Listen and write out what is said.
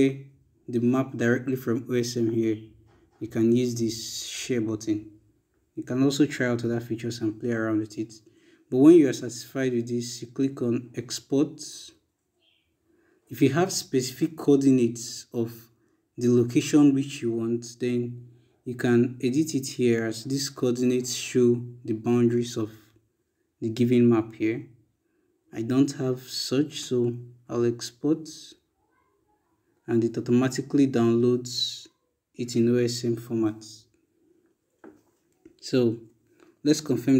the map directly from OSM here, you can use this share button. You can also try out other features and play around with it. But when you are satisfied with this, you click on export. If you have specific coordinates of the location which you want, then you can edit it here, as these coordinates show the boundaries of the given map here. I don't have such, so I'll export, and it automatically downloads it in OSM format. So let's confirm